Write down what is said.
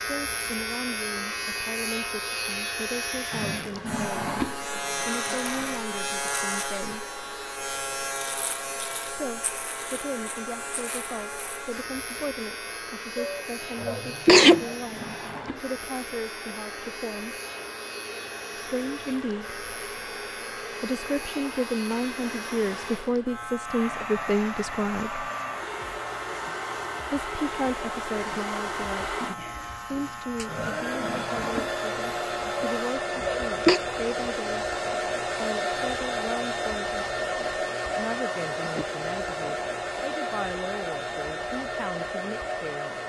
Placed in one room of parliamentary kitchen, Middleton's house in Ireland, and it's all new language of the same thing. Still, the twins and the actual results, they become subordinate after this first generation of life to the characters who help to form. Strange indeed. A description given 900 years before the existence of the thing described. This piquant episode of my life seems to me to be the voice of change, day by day, and further well-informed justice. Another gentleman from neighbourhood, aided by a lawyer or two, in the town of an experience.